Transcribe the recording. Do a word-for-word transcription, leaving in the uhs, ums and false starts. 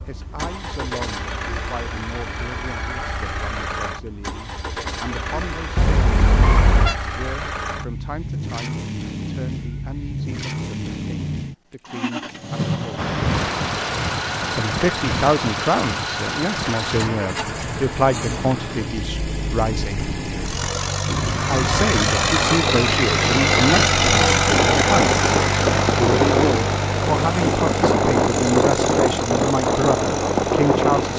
His eyes alone require a more brilliant instinct on the auxiliary, and upon those things were, from time to time, turned the uneasy looks of the king, the queen, and the court. Some fifty thousand crowns, uh, yes, Monseigneur, replied the Comte de Guiche, rising. I say that this negotiation must be punished for having participated in the restoration of my brother, King Charles the